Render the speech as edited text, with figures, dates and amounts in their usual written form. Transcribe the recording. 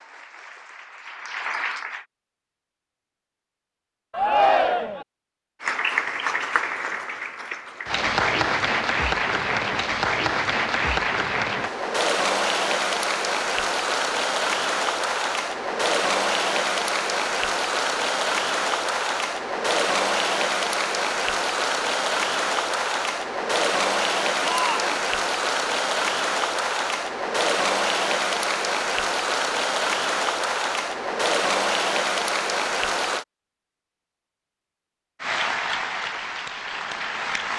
(no speech)